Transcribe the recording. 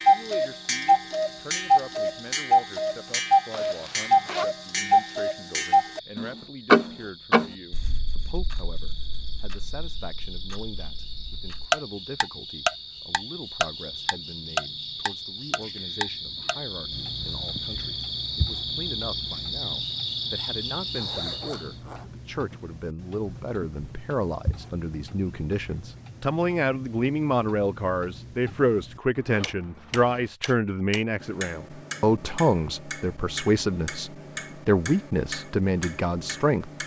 Simulator C. Turning abruptly, Commander Walters stepped off the slidewalk onto the steps of the administration building and rapidly disappeared from view. The Pope, however, had the satisfaction of knowing that, with incredible difficulty, a little progress had been made towards the reorganization of the hierarchy in all countries. It was plain enough by now that had it not been for the order, the church would have been little better than paralyzed under these new conditions. Tumbling out of the gleaming monorail cars, they froze to quick attention, their eyes turned to the main exit ramp. Oh tongues, their persuasiveness. Their weakness demanded God's strength.